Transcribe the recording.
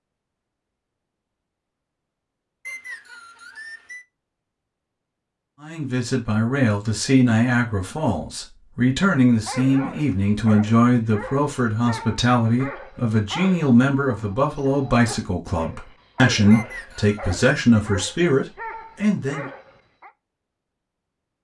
Flying visit by rail to see Niagara Falls, returning the same evening to enjoy the proffered hospitality of a genial member of the Buffalo Bicycle Club. Take possession of her spirit, and then